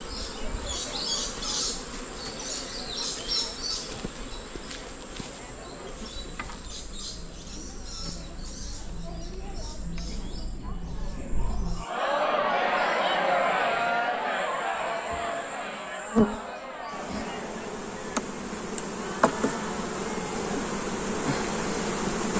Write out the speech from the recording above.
(no speech)